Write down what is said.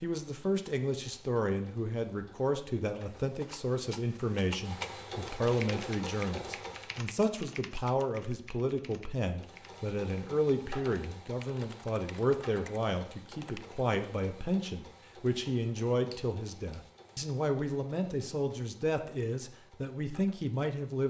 He was the first English historian who had recourse to that authentic source of information, the parliamentary journals, and such was the power of his political pen that at an early period government thought it worth their while to keep it quiet by a pension, which he enjoyed till his death. The reason why we lament a soldier's death is, that we think he might have lived